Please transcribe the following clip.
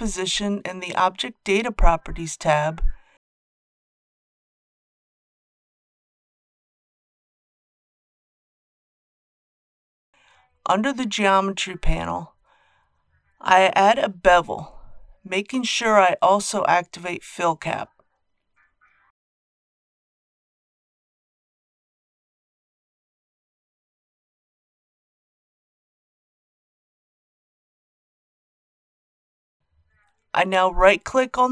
position in the Object Data Properties tab, under the Geometry panel, I add a bevel, making sure I also activate Fill Cap. I now right-click on